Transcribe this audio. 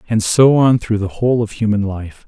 and so on through the whole of human life.